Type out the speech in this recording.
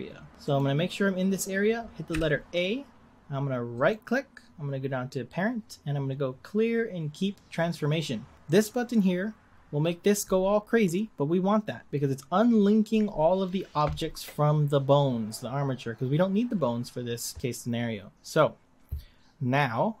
So I'm going to make sure I'm in this area, hit the letter A. I'm going to right click, I'm going to go down to parent, and I'm going to go clear and keep transformation. This button here will make this go all crazy, but we want that because it's unlinking all of the objects from the bones, the armature, because we don't need the bones for this case scenario. So now